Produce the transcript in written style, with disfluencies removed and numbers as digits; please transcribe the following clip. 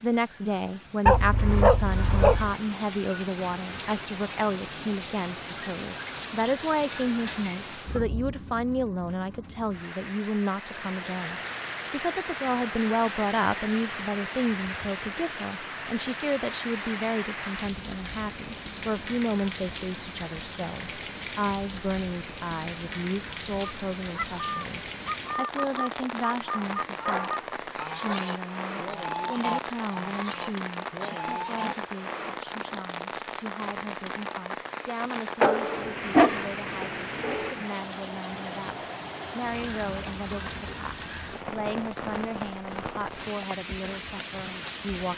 The next day, when the afternoon sun hung hot and heavy over the water, Esterbrook Elliott came again to the cove. "That is why I came here tonight, so that you would find me alone and I could tell you that you were not to come again." She said that the girl had been well brought up and used to better things than the cove could give her, and she feared that she would be very discontented and unhappy. For a few moments they faced each other still, eyes burning into eyes, with mute soul probing and questioning. "I feel as I think Vashti must have felt," she murmured aloud. "When this crown and unseen, down the gate that she shines, to hide her broken heart." Down on the sand of the sea lay the houses, men were lounging about. Marian rose and went over to the cot, laying her slender hand on the hot forehead of the little sufferer. "You walk